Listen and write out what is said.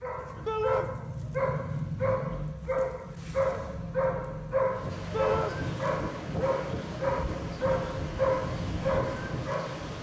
(no speech)